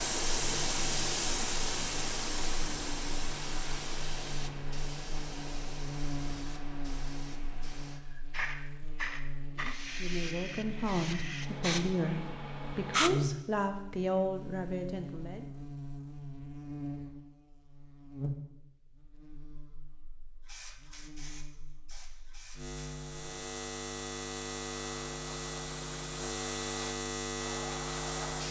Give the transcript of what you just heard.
You may welcome Hans to Fondue. Because, laughed the old rabbit gentleman,